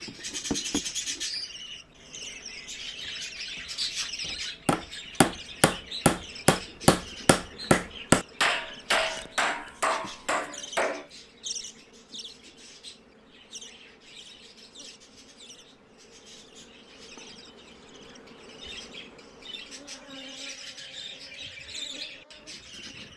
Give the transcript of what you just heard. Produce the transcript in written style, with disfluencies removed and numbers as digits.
(no speech)